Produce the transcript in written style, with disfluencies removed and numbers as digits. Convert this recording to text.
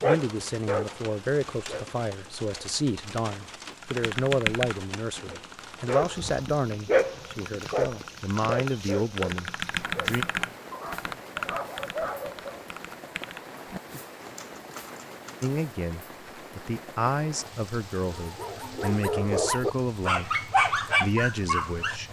Wendy was sitting on the floor very close to the fire so as to see to darn, for there was no other light in the nursery, and while she sat darning, she heard a crow. The mind of the old woman. Dreaming again with the eyes of her girlhood and making a circle of light, the edges of which